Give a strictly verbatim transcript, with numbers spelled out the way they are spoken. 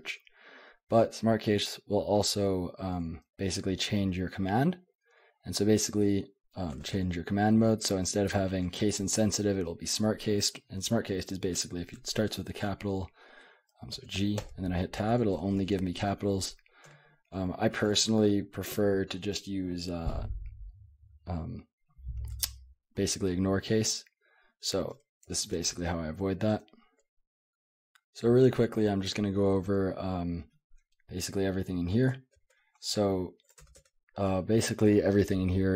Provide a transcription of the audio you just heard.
But SmartCase will also um, basically change your command. And so basically um, change your command mode. So instead of having case insensitive, it'll be SmartCased. And SmartCased is basically, if it starts with a capital, um, so G, and then I hit tab, it'll only give me capitals. Um, I personally prefer to just use uh, um, basically ignore case. So this is basically how I avoid that. So really quickly, I'm just going to go over um, basically everything in here. So uh, basically everything in here